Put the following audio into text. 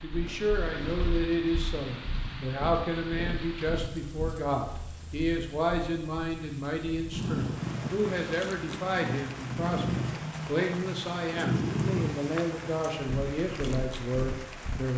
To be sure, I know that it is so. But how can a man be just before God? He is wise in mind and mighty in strength. Who has ever defied him and prospered? Blameless I am, only in the land of Goshen, where the Israelites were. There